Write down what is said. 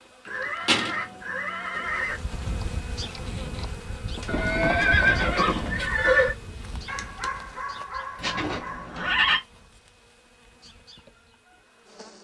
(no speech)